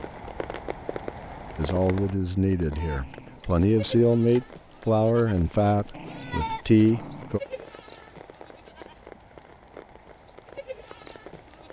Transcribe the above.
is all that is needed here. Plenty of seal meat, flour, and fat with tea.